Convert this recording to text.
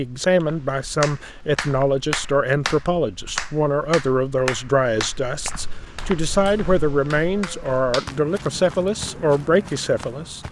examined by some ethnologist or anthropologist, one or other of those dryas dusts, to decide whether remains are Dolichocephalus or Brachycephalus,